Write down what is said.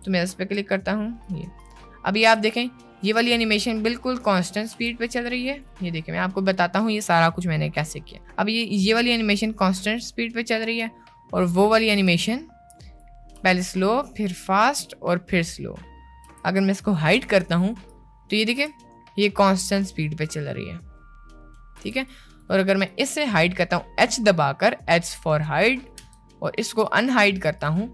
तो मैं इस पर क्लिक करता हूँ। ये अभी आप देखें ये वाली एनिमेशन बिल्कुल कांस्टेंट स्पीड पे चल रही है। ये देखिए मैं आपको बताता हूँ ये सारा कुछ मैंने कैसे किया। अब ये वाली एनिमेशन कांस्टेंट स्पीड पे चल रही है और वो वाली एनिमेशन पहले स्लो फिर फास्ट और फिर स्लो। अगर मैं इसको हाइड करता हूँ तो ये देखिए ये कांस्टेंट स्पीड पे चल रही है, ठीक है। और अगर मैं इससे हाइड करता हूँ H दबाकर, H फॉर हाइड, और इसको अनहाइड करता हूँ